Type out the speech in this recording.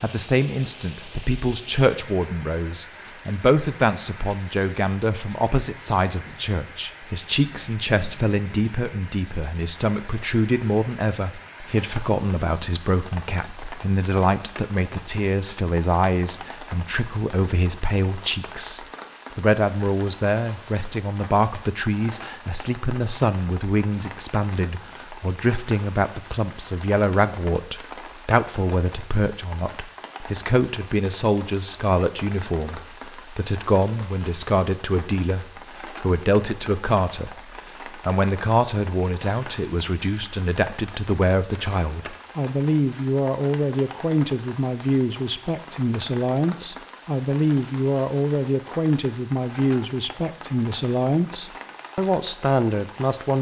At the same instant the people's churchwarden rose, and both advanced upon Joe Gander from opposite sides of the church. His cheeks and chest fell in deeper and deeper, and his stomach protruded more than ever. He had forgotten about his broken cap, in the delight that made the tears fill his eyes and trickle over his pale cheeks. The Red Admiral was there, resting on the bark of the trees, asleep in the sun with wings expanded, or drifting about the clumps of yellow ragwort, doubtful whether to perch or not. His coat had been a soldier's scarlet uniform, that had gone, when discarded, to a dealer, who had dealt it to a carter, and when the carter had worn it out, it was reduced and adapted to the wear of the child. I believe you are already acquainted with my views respecting this alliance. I believe you are already acquainted with my views respecting this alliance. By what standard must one